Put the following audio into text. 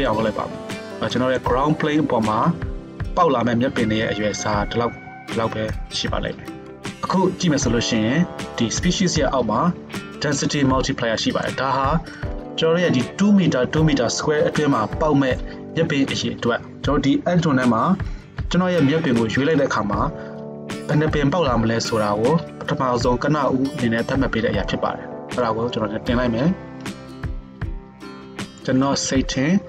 အောင်လုပ်လိုက်ပါမယ်ကျွန်တော်ရဲ့ ground plane အပေါ်မှာပေါက်လာမဲ့မြက်ပင်တွေရဲ့အရွယ်အစားဒီလောက်ပဲရှိပါလိမ့်မယ်အခုကြည့်မယ်ဆိုလို့ရှိရင်ဒီ species ရဲ့အောက်မှာ density multiplier ရှိပါတယ်ဒါဟာကျွန်တော်ရဲ့ဒီ2 meter square အတွင်းမှာပေါက်မဲ့မြက်ပင်အရေအတွက်ကျွန်တော်ဒီ electron ထဲမှာကျွန်တော်ရဲ့မြက်ပင်ကိုရွေးလိုက်တဲ့အခါမှာဘယ်နှပင်ပေါက်လာမလဲဆိုတာကိုပထမဆုံးကနဦးအနေနဲ့သတ်မှတ်ပေးတဲ့အရာဖြစ်ပါတယ်အဲ့ဒါကိုကျွန်တော်တင်လိုက်မယ်ကျွန်တော်စိတ်ထင်